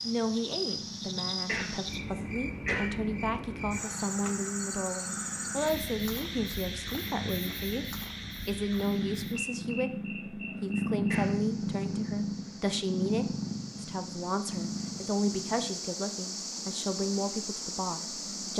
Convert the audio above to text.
No, he ain't, the man answered touched pleasantly, and turning back he called to someone within the doorway. Hello, Sydney, here's your sweetheart waiting for you. Is it no use, Mrs. Hewitt? He exclaimed suddenly, turning to her. Does she mean it? Stubbs wants her. It's only because she's good looking, and she'll bring more people to the bar.